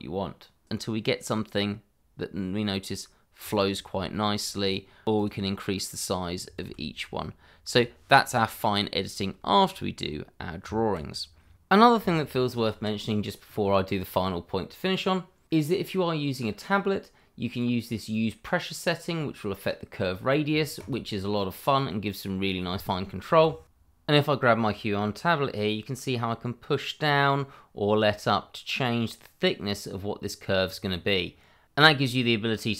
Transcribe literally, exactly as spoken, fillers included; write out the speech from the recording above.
you want, until we get something that we notice flows quite nicely, or we can increase the size of each one. So that's our fine editing after we do our drawings. Another thing that feels worth mentioning just before I do the final point to finish on is that if you are using a tablet, you can use this use pressure setting, which will affect the curve radius, which is a lot of fun and gives some really nice fine control. And if I grab my Huion tablet here, you can see how I can push down or let up to change the thickness of what this curve is going to be. And that gives you the ability